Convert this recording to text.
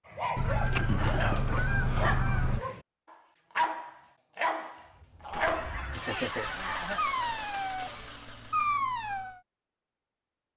(no speech)